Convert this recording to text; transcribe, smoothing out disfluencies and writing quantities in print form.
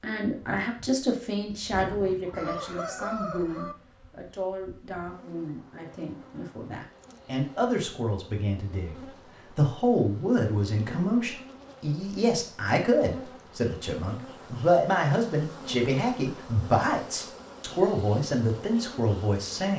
And I have just a faint, shadowy recollection of some woman, a tall, dark woman, I think, before that. And other squirrels began to dig. The whole wood was in commotion. Yes, I could, said the chipmunk, but my husband, Chippy Hackett, bites. Squirrel voice and the thin squirrel voice sang.